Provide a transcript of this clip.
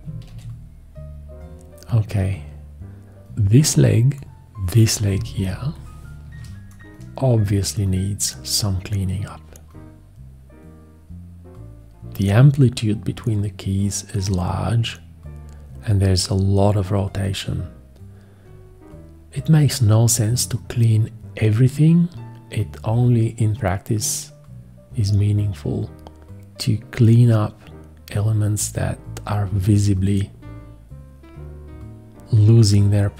Okay, this leg here obviously needs some cleaning up. The amplitude between the keys is large and there's a lot of rotation. It makes no sense to clean everything. It only in practice is meaningful to clean up elements that are visibly losing their